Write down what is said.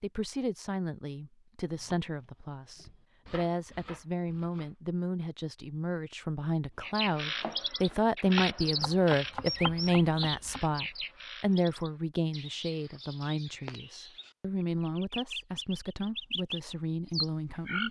They proceeded silently to the center of the Place, but as at this very moment the moon had just emerged from behind a cloud, they thought they might be observed if they remained on that spot, and therefore regained the shade of the lime trees. "Remain long with us?" asked Mousqueton, with a serene and glowing countenance.